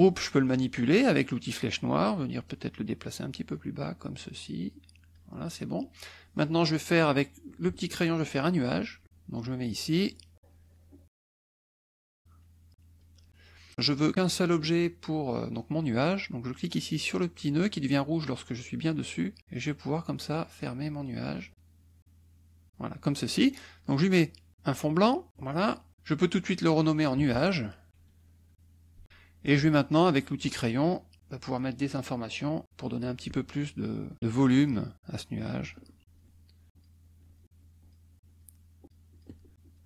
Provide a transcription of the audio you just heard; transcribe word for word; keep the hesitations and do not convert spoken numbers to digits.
groupe, je peux le manipuler avec l'outil flèche noire, venir peut-être le déplacer un petit peu plus bas, comme ceci. Voilà, c'est bon. Maintenant, je vais faire, avec le petit crayon, je vais faire un nuage. Donc je me mets ici. Je veux qu'un seul objet pour euh, donc mon nuage. Donc je clique ici sur le petit nœud qui devient rouge lorsque je suis bien dessus. Et je vais pouvoir comme ça fermer mon nuage. Voilà, comme ceci. Donc je lui mets un fond blanc. Voilà. Je peux tout de suite le renommer en nuage. Et je vais maintenant, avec l'outil crayon, pouvoir mettre des informations pour donner un petit peu plus de, de volume à ce nuage.